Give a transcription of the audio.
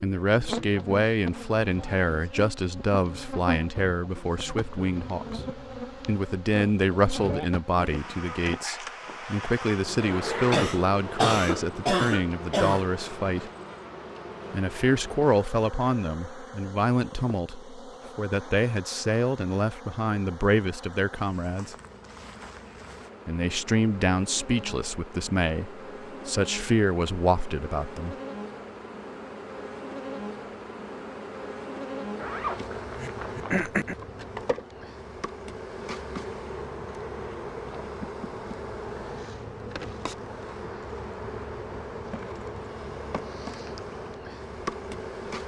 And the rest gave way and fled in terror, just as doves fly in terror before swift-winged hawks. And with a din they rustled in a body to the gates, and quickly the city was filled with loud cries at the turning of the dolorous fight. And a fierce quarrel fell upon them, and violent tumult, for that they had sailed and left behind the bravest of their comrades. And they streamed down speechless with dismay, such fear was wafted about them.